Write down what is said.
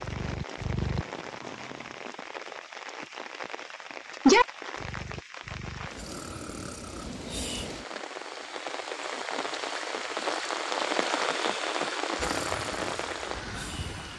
Ya.